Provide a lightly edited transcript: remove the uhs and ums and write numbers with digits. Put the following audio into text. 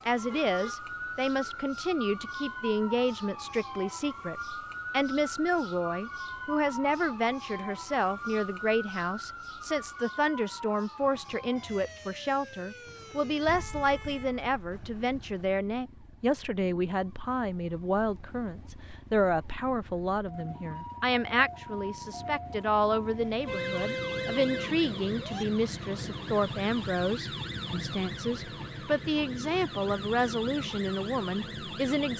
As it is, they must continue to keep the engagement strictly secret, and Miss Milroy, who has never ventured herself near the great house since the thunderstorm forced her into it for shelter, will be less likely than ever to venture there next. Yesterday we had pie made of wild currants. There are a powerful lot of them here. I am actually suspected all over the neighborhood of intriguing to be mistress of Thorpe Ambrose. Constances, but the example of resolution in a woman is an